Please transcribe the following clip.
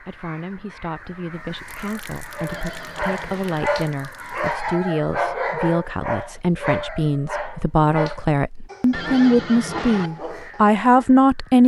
At Farnham, he stopped to view the Bishop's Council and to partake of a light dinner with stewed eels, veal cutlets, and French beans, with a bottle of claret. Can witness be, I have not any